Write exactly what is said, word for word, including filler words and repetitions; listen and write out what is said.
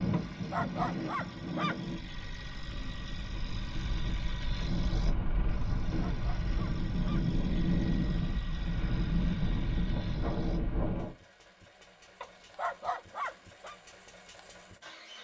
(no speech)